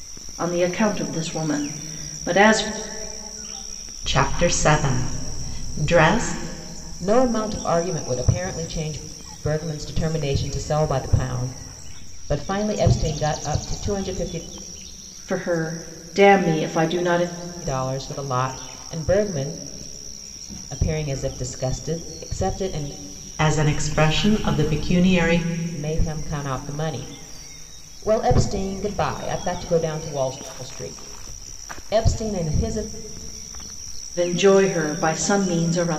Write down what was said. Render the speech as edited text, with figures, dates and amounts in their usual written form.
on the account of this woman. But as... Chapter 7. Dress. No amount of argument would apparently change Bergman's determination to sell by the pound, but finally Epstein got up to $250 for her. Damn me if I do not $50 for the lot, and Bergman, appearing as if disgusted, accepted and as an expression of the pecuniary made him count out the money. Well, Epstein, goodbye. I've got to go down to Wall Street. Epstein and his... enjoy her by some means or other.